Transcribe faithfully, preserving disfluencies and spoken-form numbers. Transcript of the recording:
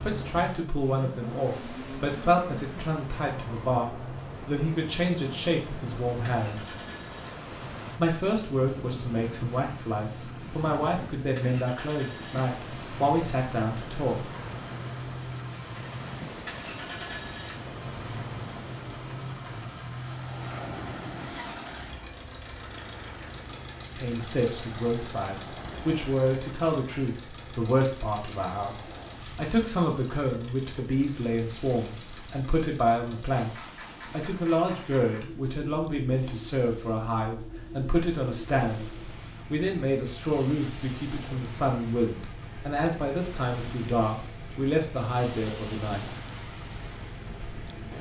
Fritz tried to pull one of them off, but felt that it clung tight to the bar, though he could change its shape with his warm hands. My first work was to make some wax lights, for my wife could then mend our clothes at night while we sat down to talk. Cane steps with rope sides, which were, to tell the truth, the worst part of our house. I took some of the comb, which the bees lay in swarms, and put it by on the plank. I took a large gourd, which had long been meant to serve for a hive, and put it on a stand. We then made a straw roof to keep it from the sun and wind, and as by this time it grew dark, we left the hive there for the night.